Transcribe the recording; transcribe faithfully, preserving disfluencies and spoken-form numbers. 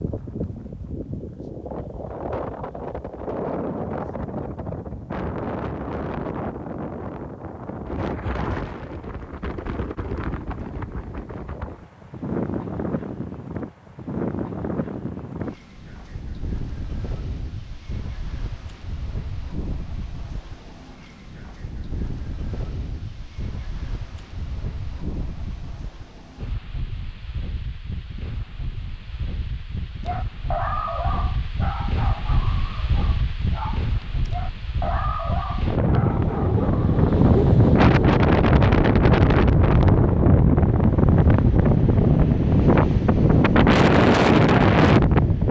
(no speech)